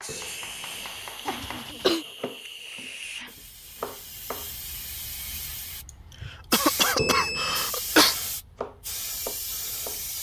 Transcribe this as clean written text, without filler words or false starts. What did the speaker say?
(no speech)